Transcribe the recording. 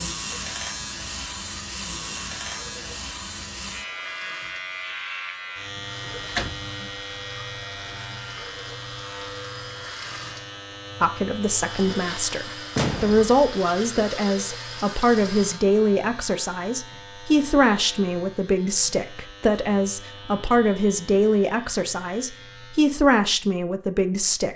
Pocket of the Second Master. The result was that as a part of his daily exercise, he thrashed me with the big stick.